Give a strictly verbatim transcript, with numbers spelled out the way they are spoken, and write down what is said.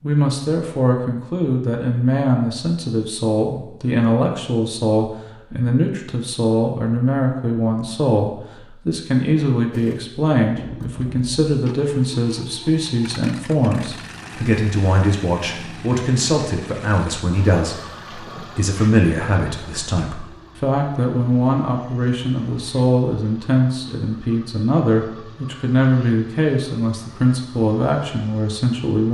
We must therefore conclude that in man the sensitive soul, the intellectual soul, and the nutritive soul are numerically one soul. This can easily be explained if we consider the differences of species and forms. Forgetting to wind his watch, Ward consulted for hours when he does. It is a familiar habit of this type. The fact that when one operation of the soul is intense, it impedes another, which could never be the case unless the principle of action were essentially one.